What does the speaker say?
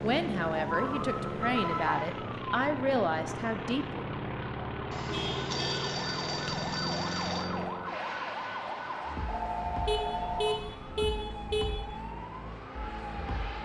When, however, he took to praying about it, I realized how deeply.